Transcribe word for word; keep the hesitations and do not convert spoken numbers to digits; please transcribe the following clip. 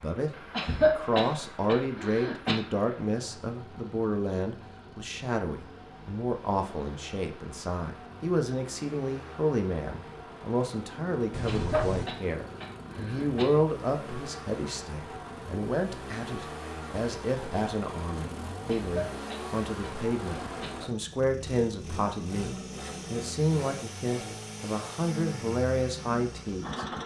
Above it, the cross, already draped in the dark mists of the borderland, was shadowy and more awful in shape and size. He was an exceedingly holy man, almost entirely covered with white hair, and he whirled up his heavy stick and went at it as if at an army. Over onto the pavement, some square tins of potted meat, and it seemed like a hint of a hundred hilarious high teas.